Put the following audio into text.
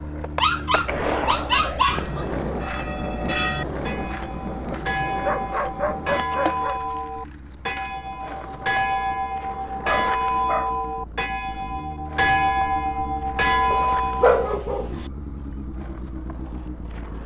(no speech)